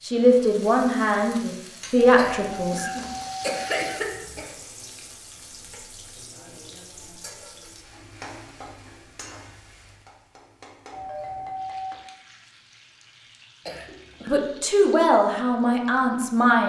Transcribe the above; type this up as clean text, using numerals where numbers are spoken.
She lifted one hand with theatricals. But too well how my aunt's mind